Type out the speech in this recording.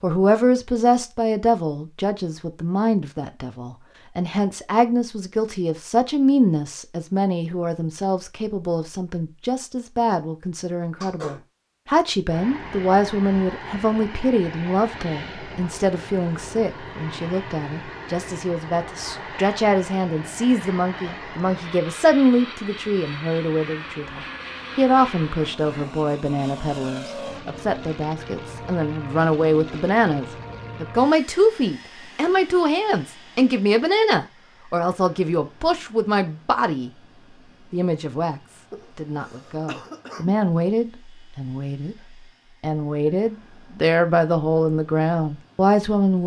For whoever is possessed by a devil judges with the mind of that devil, and hence Agnes was guilty of such a meanness as many who are themselves capable of something just as bad will consider incredible. Had she been, the wise woman would have only pitied and loved her, instead of feeling sick when she looked at her. Just as he was about to stretch out his hand and seize the monkey gave a sudden leap to the tree and hurried away to the tree top. He had often pushed over boy banana peddlers, upset their baskets, and then had run away with the bananas. "Let go my 2 feet and my 2 hands, and give me a banana, or else I'll give you a push with my body." The image of wax did not let go. The man waited and waited and waited, there by the hole in the ground. Wise woman